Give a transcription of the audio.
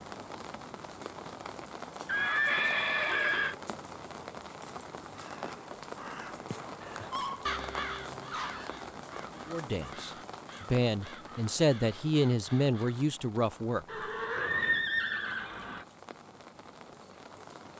War dance, banned, and said that he and his men were used to rough work.